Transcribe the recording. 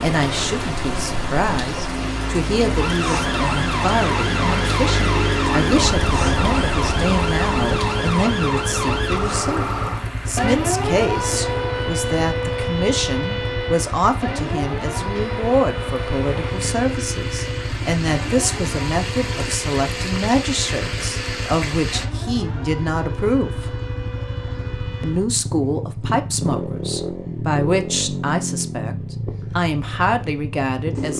and I shouldn't be surprised to hear that he was an authority on fishing. I wish I could remember his name now, and then you would see for yourself. Smith's case was that the commission was offered to him as a reward for political services, and that this was a method of selecting magistrates, of which he did not approve. A new school of pipe smokers, by which, I suspect, I am hardly regarded as